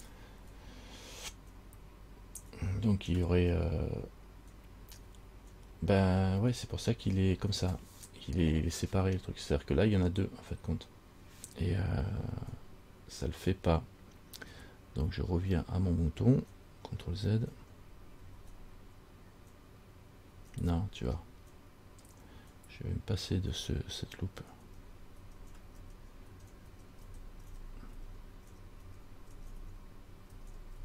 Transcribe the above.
Donc il y aurait... Ben ouais, c'est pour ça qu'il est comme ça. Il est séparé le truc. C'est-à-dire que là, il y en a deux, en fait, compte. Et ça le fait pas. Donc je reviens à mon mouton. CTRL Z. Non, tu vois. Je vais me passer de cette loupe.